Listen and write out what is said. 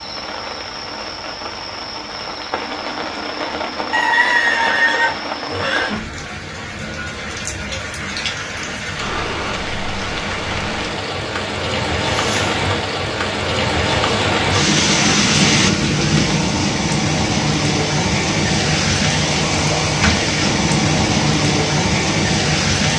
(no speech)